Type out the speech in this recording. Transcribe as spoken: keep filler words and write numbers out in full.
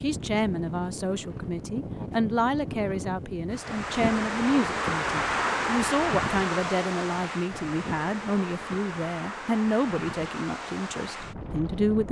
He's chairman of our social committee, and Lila Carey's our pianist and chairman of the music committee. You saw what kind of a dead and alive meeting we had, only a few there, and nobody taking much interest. Thing to do with the